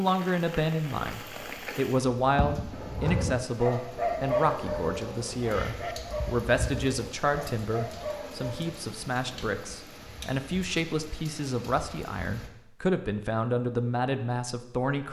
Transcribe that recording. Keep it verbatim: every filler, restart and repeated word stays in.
no longer an abandoned mine. It was a wild, inaccessible, and rocky gorge of the Sierra, where vestiges of charred timber, some heaps of smashed bricks, and a few shapeless pieces of rusty iron could have been found under the matted mass of thorny